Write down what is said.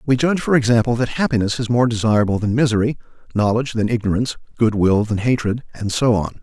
We judge, for example, that happiness is more desirable than misery, knowledge than ignorance, goodwill than hatred, and so on.